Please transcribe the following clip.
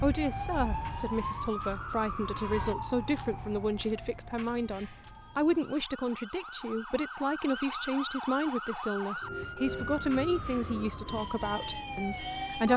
"Oh dear, sir," said Mrs Tulliver, frightened at a result so different from the one she had fixed her mind on, "I wouldn't wish to contradict you, but it's like enough he's changed his mind with this illness. He's forgotten many things he used to talk about, and